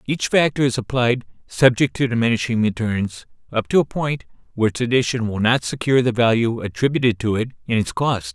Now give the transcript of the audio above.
Each factor is applied subject to diminishing returns up to a point where its addition will not secure the value attributed to it in its cost.